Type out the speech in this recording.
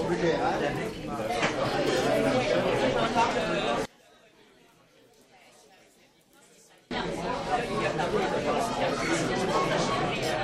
(no speech)